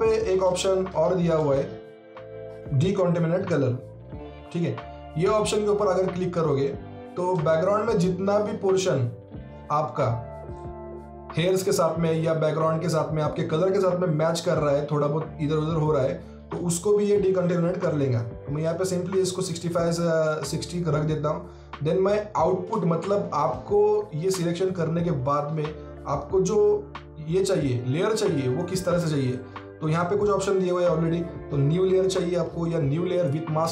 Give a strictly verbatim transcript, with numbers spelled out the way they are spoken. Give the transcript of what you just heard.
पे एक ऑप्शन और दिया हुआ है डीकॉन्टेमिनेट कलर, ठीक है। ये ऑप्शन के ऊपर अगर क्लिक करोगे तो बैकग्राउंड में जितना भी पोर्शन आपका हेयर्स के साथ में या बैकग्राउंड के साथ में आपके कलर के साथ में मैच कर रहा है, थोड़ा बहुत इधर उधर हो रहा है, तो उसको भी ये डीकॉन्टेमिनेट कर लेगा। तो मैं यहाँ पे सिंपली इसको सिक्सटी फाइव सिक्सटी रख देता हूँ। देन मैं आउटपुट, मतलब आपको ये सिलेक्शन करने के बाद में आपको जो ये चाहिए लेयर चाहिए वो किस तरह से चाहिए, तो यहाँ पे कुछ ऑप्शन दिए हुए हैं ऑलरेडी। तो न्यू लेयर चाहिए आपको या न्यू लेयर विथ मास्क